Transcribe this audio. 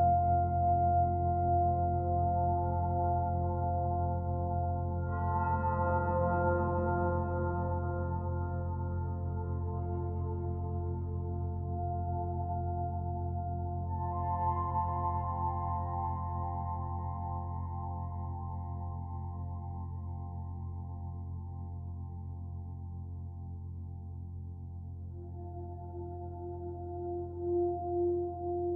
(no speech)